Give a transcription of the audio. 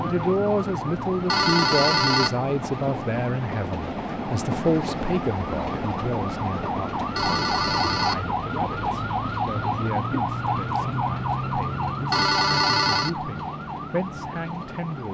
It adores as little the true God who resides above there in heaven as the false pagan god who dwells near the pot on the Isle of the Rabbits, where the dear beast goes sometimes to pay him a visit, as is the drooping, whence hang tendrils